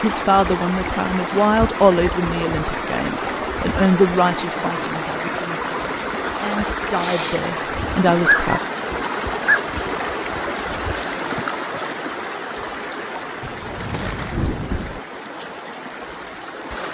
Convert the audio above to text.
His father won the crown of Wild Olive in the Olympic Games and earned the right of fighting by the king's side, and died there, and I was proud.